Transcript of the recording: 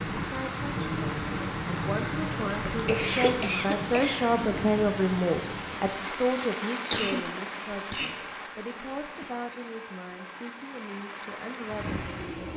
Exactly. Once you first see the strike, investors show up with of remorse. I thought of history this tragedy, but he tossed about in his mind, seeking a means to unravel it.